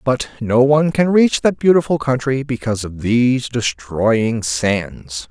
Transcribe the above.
But no one can reach that beautiful country because of these destroying sands.